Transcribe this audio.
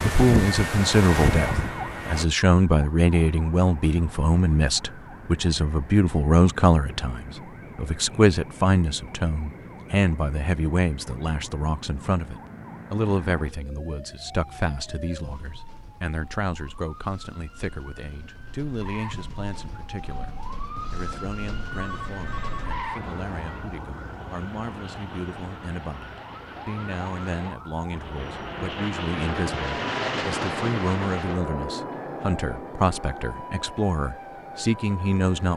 The pool is of considerable depth, as is shown by the radiating well-beating foam and mist, which is of a beautiful rose color at times, of exquisite fineness of tone, and by the heavy waves that lash the rocks in front of it. A little of everything in the woods is stuck fast to these loggers, and their trousers grow constantly thicker with age. 2 liliaceous plants in particular, Erythronium grandiflora and Fritillaria pudica, are marvelously beautiful and abundant, being now and then at long intervals, but usually invisible, as the free roamer of the wilderness, hunter, prospector, explorer, seeking he knows not